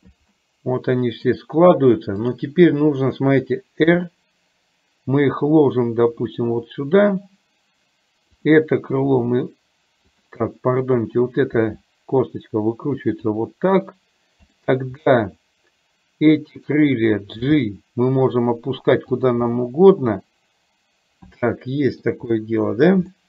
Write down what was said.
Вот они все складываются. Но теперь нужно, смотрите, R. Мы их ложим, допустим, вот сюда. Это крыло мы, так, пардоньте, вот эта косточка выкручивается вот так. Тогда эти крылья G мы можем опускать куда нам угодно. Так, есть такое дело, да?